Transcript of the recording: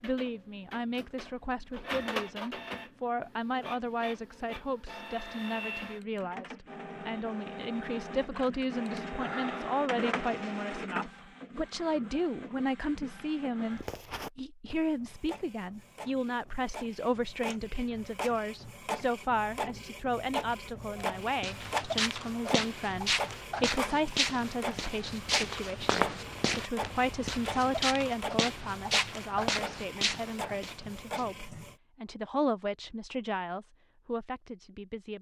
Believe me, I make this request with good reason, for I might otherwise excite hopes destined never to be realized, and only increase difficulties and disappointments already quite numerous enough. What shall I do when I come to see him and hear him speak again? You will not press these overstrained opinions of yours so far as to throw any obstacle in my way. Questions from his young friend, a precise account of his patient's situation, which was quite as consolatory and full of promise as Oliver's statements had encouraged him to hope, and to the whole of which Mr. Giles, who affected to be busy